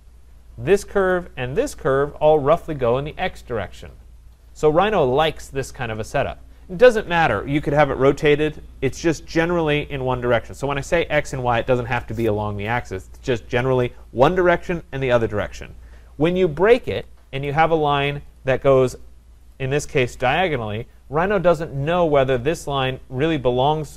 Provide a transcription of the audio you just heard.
this curve and this curve all roughly go in the x direction. So Rhino likes this kind of a setup. It doesn't matter. You could have it rotated. It's just generally in one direction. So when I say x and y, it doesn't have to be along the axis. It's just generally one direction and the other direction. When you break it and you have a line that goes, in this case, diagonally, Rhino doesn't know whether this line really belongs